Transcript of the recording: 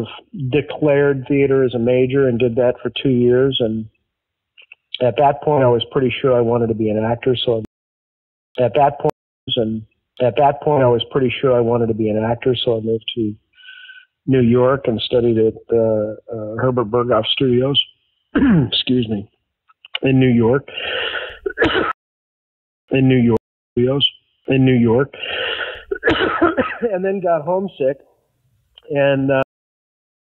declared theater as a major and did that for 2 years. And at that point, I was pretty sure I wanted to be an actor. So at that point, I was pretty sure I wanted to be an actor. So I moved to New York and studied at Herbert Berghoff Studios, excuse me, in New York. And then got homesick and